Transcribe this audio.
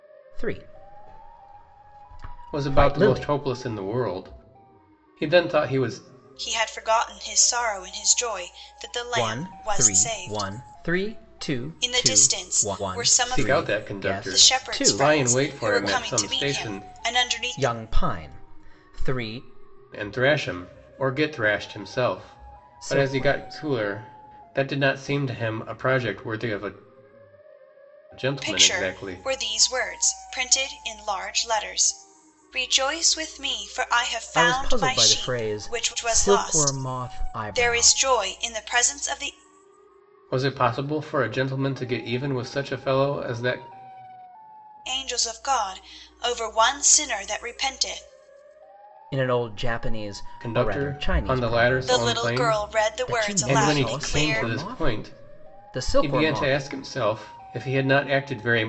3. Was about the most hopeless in the world. He then thought he was... He had forgotten his sorrow in his joy that the lamb was saved. 1, 3, 2, in the distance were some of seek out that conductor. The shepherd's friends wait for him at some station. And underneath young pine. 3. And thrash him, or get thrashed himself. But as he got cooler, that did not seem to him a project worthy of a gentleman exactly. Were these words, printed in large letters. Rejoice with me, for I have found my sheep, which was lost. Moth there is joy in the presence of the... Was it possible for a gentleman to get even with such a fellow as that? Angels of God, over one sinner that repenteth. In an old Japanese conductor Chinese on the ladder's the little plane, girl read the words aloud. And when he came to this point, he began to ask himself if he had not acted very